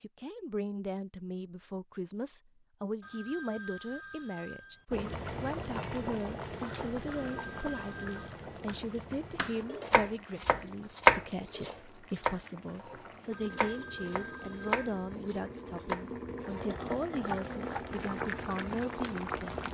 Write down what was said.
You can bring them to me before Christmas. I will give you my daughter in marriage." Prince went up to her and saluted her politely, and she received him very graciously to catch it, if possible. So they gave chase and rode on without stopping, until all the horses began to founder beneath them.